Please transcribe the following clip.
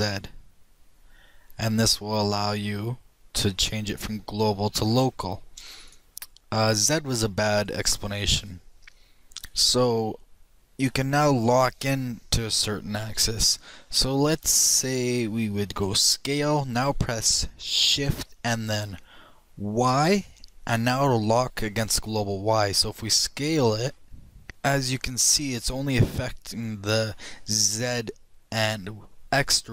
and this will allow you to change it from global to local. Z was a bad explanation. So you can now lock in to a certain axis. So let's say we would go scale, now press shift and then Y, and now it'll lock against global Y. So if we scale it, as you can see, it's only affecting the Z and X